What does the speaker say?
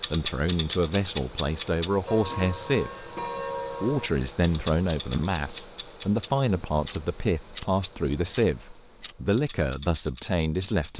and thrown into a vessel placed over a horsehair sieve. Water is then thrown over the mass, and the finer parts of the pith pass through the sieve. The liquor thus obtained is left